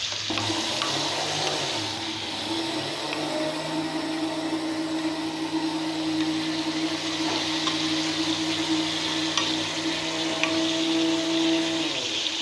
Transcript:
(no speech)